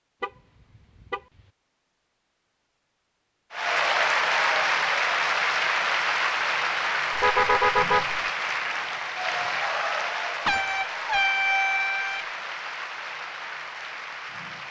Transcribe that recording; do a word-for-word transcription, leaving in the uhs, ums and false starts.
(no speech)